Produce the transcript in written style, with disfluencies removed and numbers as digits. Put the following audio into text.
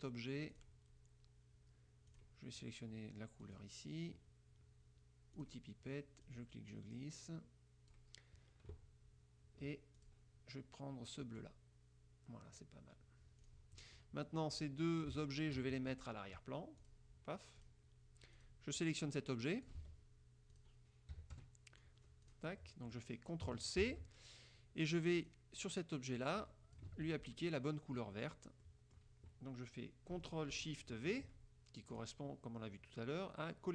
objet, je vais sélectionner la couleur ici, outil pipette, je clique, je glisse, et je vais prendre ce bleu là. Voilà, c'est pas mal. Maintenant, ces deux objets, je vais les mettre à l'arrière-plan. Paf. Je sélectionne cet objet. Tac. Donc je fais CTRL-C. Et je vais, sur cet objet-là, lui appliquer la bonne couleur verte. Donc je fais CTRL-SHIFT-V, qui correspond, comme on l'a vu tout à l'heure, à coller.